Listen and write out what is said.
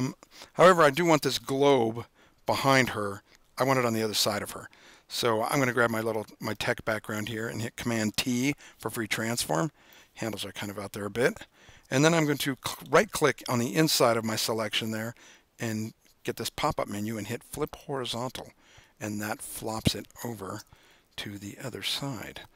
However, I do want this globe behind her. I want it on the other side of her. So I'm going to grab my tech background here and hit Command T for free transform. Handles are kind of out there a bit. And then I'm going to right click on the inside of my selection there and get this pop-up menu and hit flip horizontal. And that flops it over to the other side.